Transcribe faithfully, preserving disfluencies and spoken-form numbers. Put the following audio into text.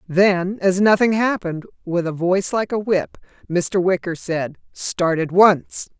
Then, as nothing happened, with a voice like a whip, Mister Wicker said, "Start at once."